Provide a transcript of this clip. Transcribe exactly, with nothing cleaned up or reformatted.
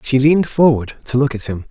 She leaned forward to look at him.